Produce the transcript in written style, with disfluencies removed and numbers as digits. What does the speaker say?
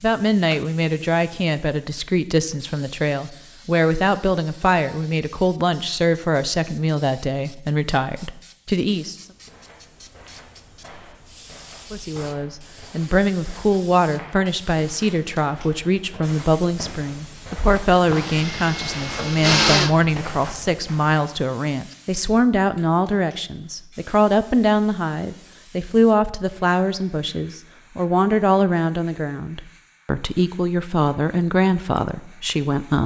About midnight we made a dry camp at a discreet distance from the trail, where, without building a fire, we made a cold lunch served for our second meal that day, and retired. To the east, pussy willows, and brimming with cool water furnished by a cedar trough which reached from the bubbling spring. The poor fellow regained consciousness and managed by morning to crawl 6 miles to a ranch. They swarmed out in all directions. They crawled up and down the hive. They flew off to the flowers and bushes, or wandered all around on the ground. To equal your father and grandfather, she went on.